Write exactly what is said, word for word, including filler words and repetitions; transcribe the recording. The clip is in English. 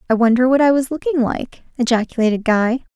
I wonder what I was looking like, ejaculated Guy.